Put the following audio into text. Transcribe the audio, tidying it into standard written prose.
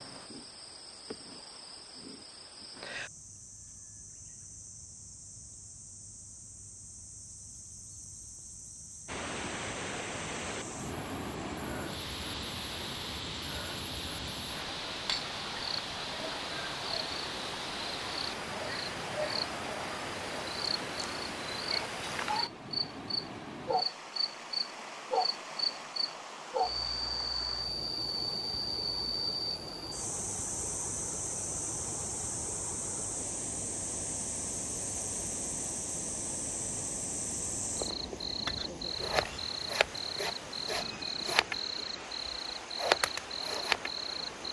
(no speech)